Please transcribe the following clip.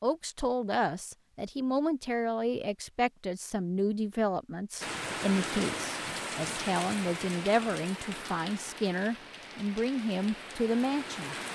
Oakes told us that he momentarily expected some new developments in the case, as Helen was endeavoring to find Skinner and bring him to the mansion.